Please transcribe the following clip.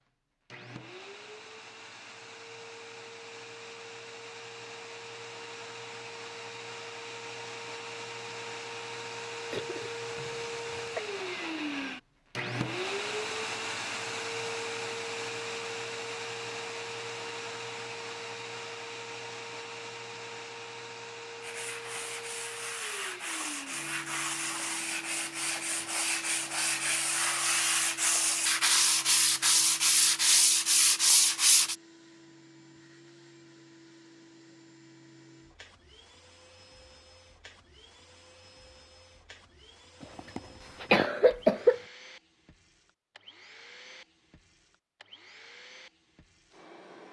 (no speech)